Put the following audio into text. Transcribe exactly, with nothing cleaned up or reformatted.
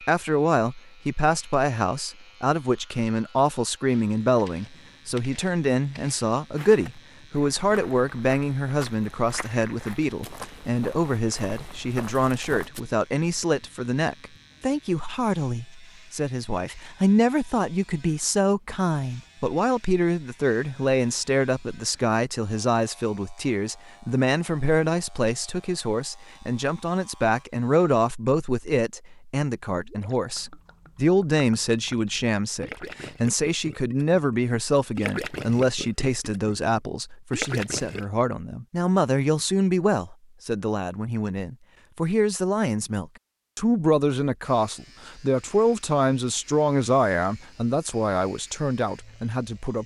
After a while, he passed by a house, out of which came an awful screaming and bellowing, so he turned in and saw a Goody, who was hard at work banging her husband across the head with a beetle, and over his head she had drawn a shirt without any slit for the neck. "Thank you heartily," said his wife. "I never thought you could be so kind." But while Peter the Third lay and stared up at the sky till his eyes filled with tears, the man from Paradise Place took his horse and jumped on its back and rode off both with it and the cart and horse. The old dame said she would sham sick, and say she could never be herself again unless she tasted those apples, for she had set her heart on them. "Now, mother, you'll soon be well," said the lad when he went in, "for here's the lion's milk." "Two brothers in a castle. They are twelve times as strong as I am, and that's why I was turned out and had to put up